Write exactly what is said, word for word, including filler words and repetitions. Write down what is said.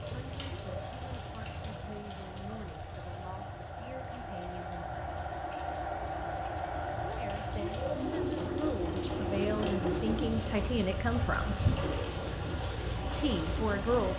Hundreds of healing hearts and homes are mourning for the loss of dear companions and friends. Where, then, does this rule which prevailed in the sinking Titanic come from? P, for a girl